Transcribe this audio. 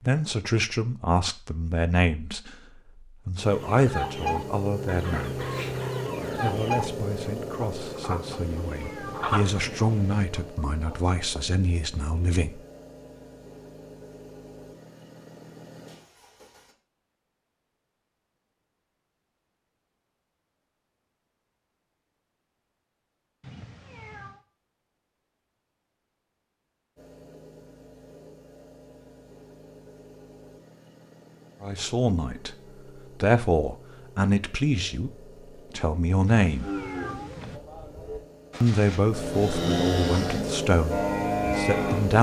Then Sir Tristram asked them their names, and so either told other their names. Nevertheless, by St. Cross, said Sir Uwaine, he is a strong knight at mine advice as any is now living. I saw knight, therefore, an it please you, tell me your name. And they both forthwith all went to the stone, and set them down.